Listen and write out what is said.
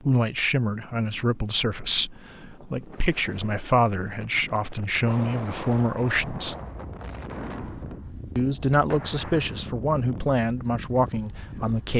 Moonlight shimmered on its rippled surface, like pictures my father had often shown me of the former oceans. The views did not look suspicious for one who planned much walking on the cave.